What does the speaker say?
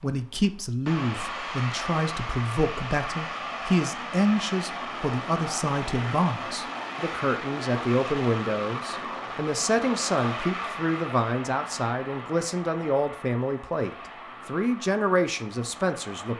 When he keeps aloof and tries to provoke battle, he is anxious for the other side to advance. The curtains at the open windows and the setting sun peeped through the vines outside and glistened on the old family plate. 3 generations of Spencers look